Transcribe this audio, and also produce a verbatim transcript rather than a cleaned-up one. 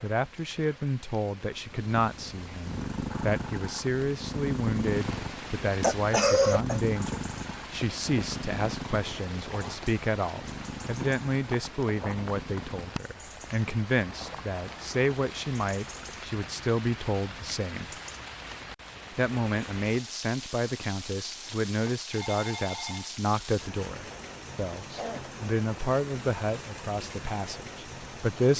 But after she had been told that she could not see him, that he was seriously wounded, but that his life was not in danger, she ceased to ask questions or to speak at all, evidently disbelieving what they told her, and convinced that, say what she might, she would still be told the same. That moment a maid sent by the Countess, who had noticed her daughter's absence, knocked at the door, bells, and in a part of the hut across the passage. But this